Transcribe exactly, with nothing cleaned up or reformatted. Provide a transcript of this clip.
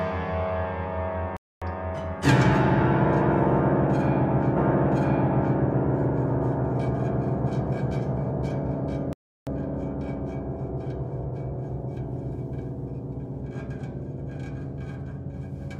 (no speech)